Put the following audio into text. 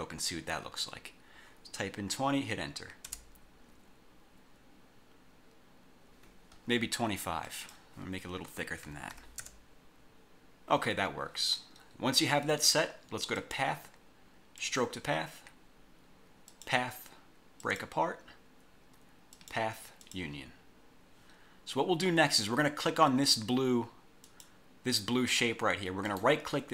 and see what that looks like. Let's type in 20, hit enter. Maybe 25. I'm gonna make it a little thicker than that. Okay, that works. Once you have that set, let's go to path, stroke to path, path, break apart, path, union. So what we'll do next is we're gonna click on this blue shape right here. We're gonna right click